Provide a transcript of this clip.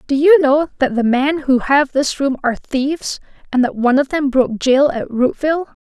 Do you know that the men who have this room are thieves, and that one of them broke jail at Rootville?